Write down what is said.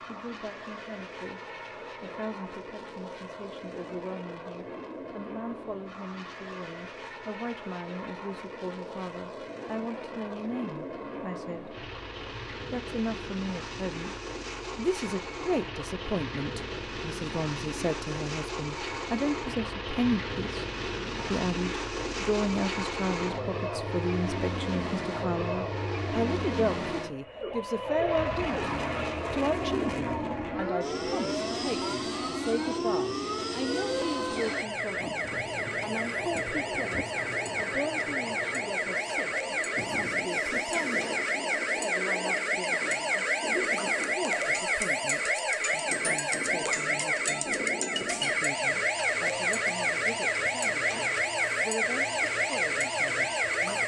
He drew back mechanically. A thousand perplexing sensations overwhelming him, and the man followed him into the room. A white man, as Lucy called her father. "I want to know your name," I said. "That's enough for me at present." "This is a great disappointment," Mrs. Romsey said to her husband. "I don't possess a penny piece," he added, drawing out his trousers pockets for the inspection of Mr. Carlyle. "Our little girl Kitty gives a farewell dinner to our children, and I promise to take them to say goodbye. I know he is working for us, and I'm awfully pleased. I don't believe she was a sick, as he is pretending. Everyone has to give it. This is a great disappointment," Mr. Ramsay said to her husband. "I shall let them have a visit to Canada. They're going to spoil each other, and it's